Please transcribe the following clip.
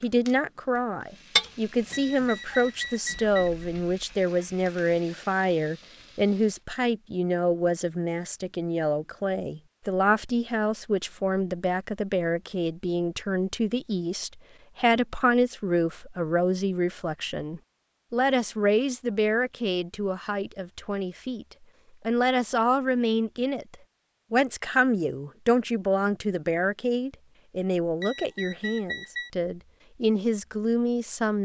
He did not cry. You could see him approach the stove, in which there was never any fire, and whose pipe, you know, was of mastic and yellow clay. The lofty house which formed the back of the barricade, being turned to the east, had upon its roof a rosy reflection. "Let us raise the barricade to a height of 20 feet, and let us all remain in it." "Whence come you? Don't you belong to the barricade? And they will look at your hands." In his gloomy, some